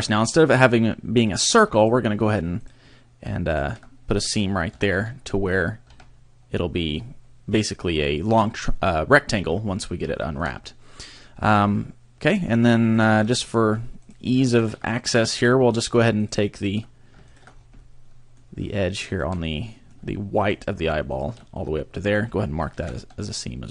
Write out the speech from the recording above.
Now instead of being a circle, we're going to go ahead and put a seam right there to where it'll be basically a long rectangle once we get it unwrapped. Okay, and then just for ease of access here, we'll just go ahead and take the edge here on the white of the eyeball all the way up to there. Go ahead and mark that as a seam as